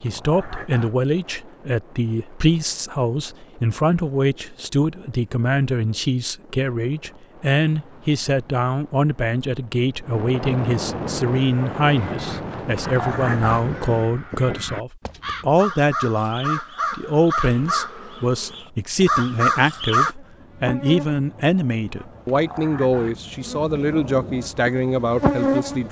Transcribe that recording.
He stopped in the village at the priest's house, in front of which stood the commander-in-chief's carriage, and he sat down on the bench at the gate awaiting His Serene Highness, as everyone now called Kutuzov. All that July, the old prince was exceedingly active and even animated. Whitening doorways, she saw the little jockeys staggering about helplessly